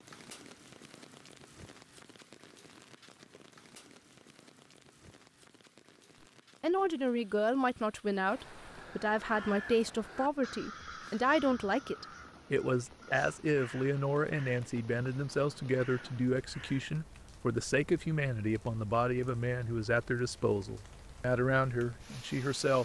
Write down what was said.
An ordinary girl might not win out, but I've had my taste of poverty, and I don't like it. It was as if Leonora and Nancy banded themselves together to do execution for the sake of humanity upon the body of a man who was at their disposal. Out around her, and she herself